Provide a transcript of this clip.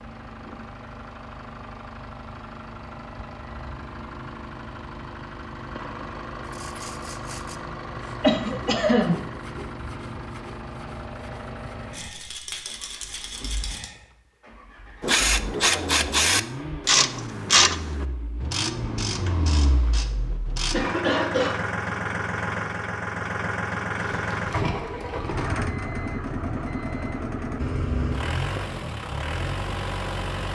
(no speech)